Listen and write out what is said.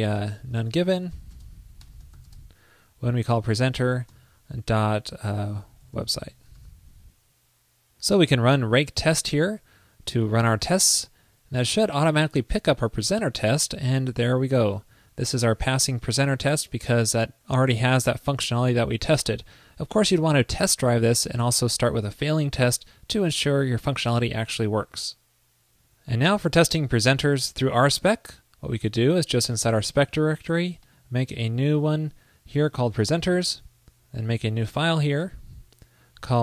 none given when we call presenter dot website. So we can run rake test here to run our tests. And that should automatically pick up our presenter test, and there we go. This is our passing presenter test because that already has that functionality that we tested. Of course, you'd want to test drive this and also start with a failing test to ensure your functionality actually works. And now for testing presenters through RSpec, what we could do is just inside our spec directory, make a new one here called presenters, and make a new file here